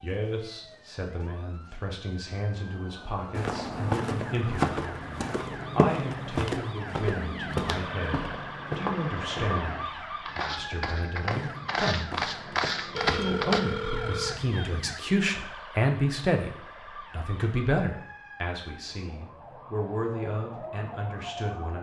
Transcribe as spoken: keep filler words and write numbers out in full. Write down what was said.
"Yes," said the man, thrusting his hands into his pockets. "Imperial, I have taken the wind to my head. Do you understand, Mister Benedetto? Come, you will only put this scheme into execution, and be steady. Nothing could be better." As we see, we're worthy of and understood one another.